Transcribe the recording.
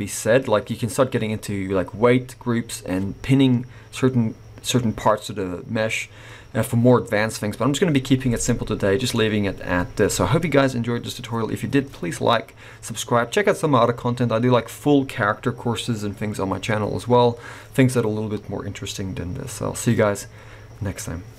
be said. Like you can start getting into like weight groups and pinning certain parts of the mesh for more advanced things, but I'm just going to be keeping it simple today, just leaving it at this. So I hope you guys enjoyed this tutorial. If you did, please like, subscribe, check out some other content. I do like full character courses and things on my channel as well, things that are a little bit more interesting than this. So I'll see you guys next time.